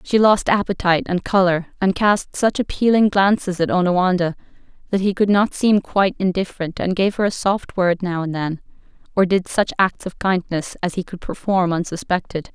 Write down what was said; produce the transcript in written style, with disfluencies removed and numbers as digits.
She lost appetite and colour, and cast such appealing glances at Onawandah that he could not seem quite indifferent, and gave her a soft word now and then, or did such acts of kindness as he could perform unsuspected.